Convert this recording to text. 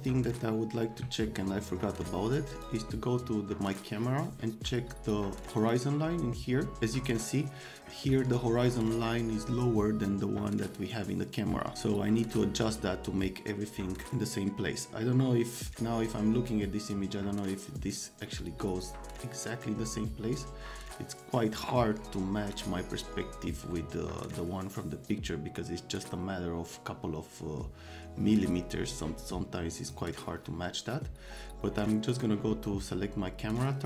thing that I would like to check, and I forgot about it, is to go to my camera and check the horizon line in here. As you can see here, the horizon line is lower than the one that we have in the camera, so I need to adjust that to make everything in the same place. I don't know if now, if I'm looking at this image, I don't know if this actually goes exactly the same place. It's quite hard to match my perspective with the one from the picture, because it's just a matter of a couple of millimeters. Sometimes it's quite hard to match that, but I'm just gonna go to select my camera